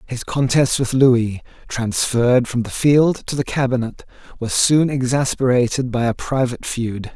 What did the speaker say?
His contests with Louis, transferred from the field to the cabinet, were soon exasperated by a private feud.